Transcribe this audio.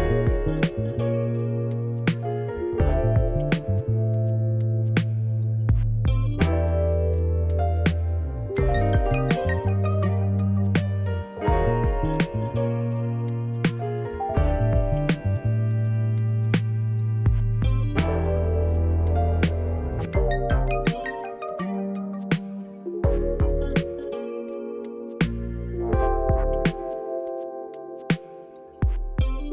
(no speech)